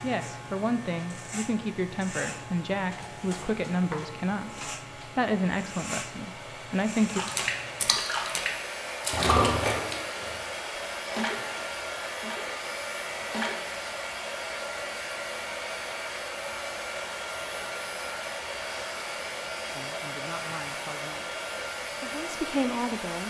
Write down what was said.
Yes, for one thing, you can keep your temper, and Jack, who is quick at numbers, cannot. That is an excellent lesson, and I think you... The voice became audible,